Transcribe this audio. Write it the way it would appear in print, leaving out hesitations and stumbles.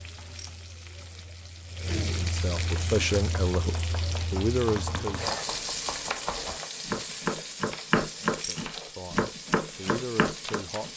Self-sufficient, a little weather is too hot